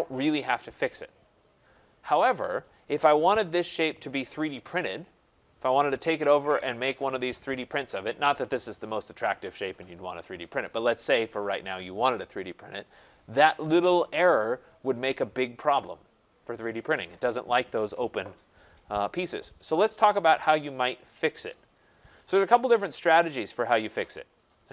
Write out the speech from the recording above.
don't really have to fix it. However, if I wanted this shape to be 3D printed, if I wanted to take it over and make one of these 3D prints of it, not that this is the most attractive shape and you'd want to 3D print it, but let's say for right now you wanted to 3D print it, that little error would make a big problem for 3D printing. It doesn't like those open pieces. So let's talk about how you might fix it. So there's a couple different strategies for how you fix it.